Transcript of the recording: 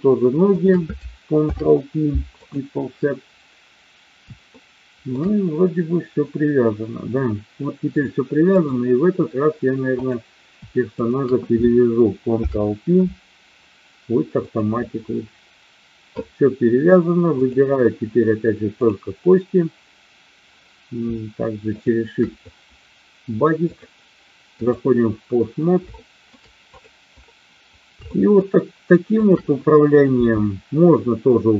Тоже ноги. Ctrl-P и Ctrl-C. Ну и вроде бы все привязано, да. Вот теперь все привязано, и в этот раз я, наверное, персонажа перевяжу. Ctrl-P. Вот автоматику. Все перевязано. Выбираю теперь опять же только кости. Также через Shift бадик. Заходим в Post-Mode. И вот таким вот управлением можно тоже